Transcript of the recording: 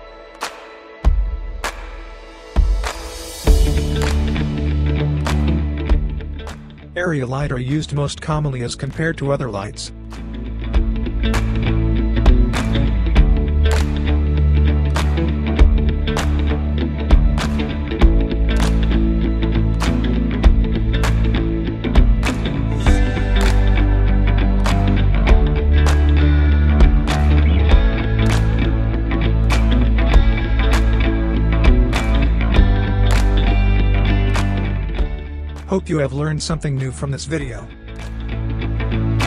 Area light are used most commonly as compared to other lights. Hope you have learned something new from this video.